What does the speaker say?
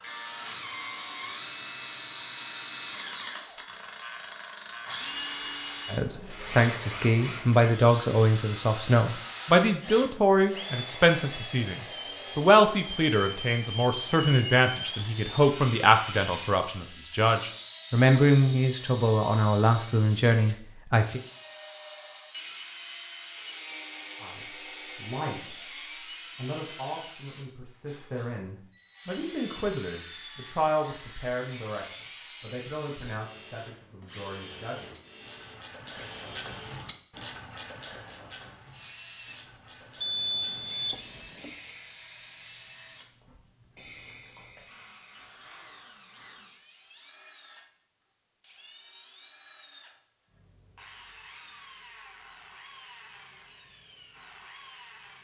Thanks to ski and by the dogs owing to the soft snow. By these dilatory and expensive proceedings, the wealthy pleader obtains a more certain advantage than he could hope from the accidental corruption of his judge. Remembering his trouble on our last Lunan journey, I feel life, and let us obstinately persist therein. By these inquisitors, the trial was prepared and directed, but they could only pronounce the subject of the majority of the judges.